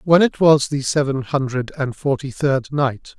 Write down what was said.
When it was the 743rd night,